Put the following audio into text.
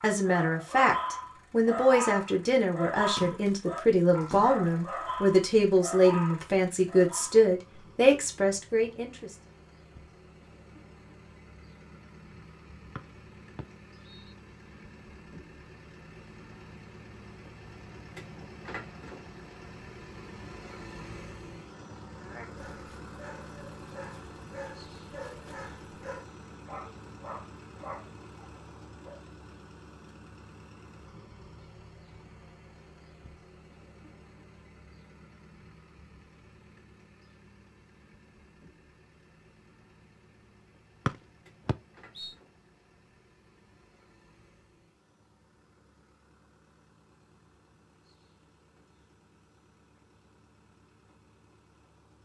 As a matter of fact, when the boys after dinner were ushered into the pretty little ballroom, where the tables laden with fancy goods stood, they expressed great interest.